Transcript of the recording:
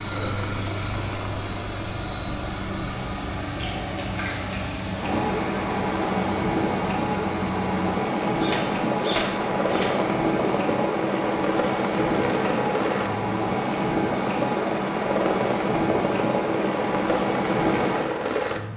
(no speech)